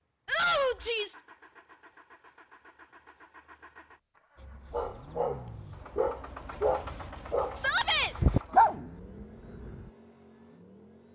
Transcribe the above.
Oh, jeez! Stop it!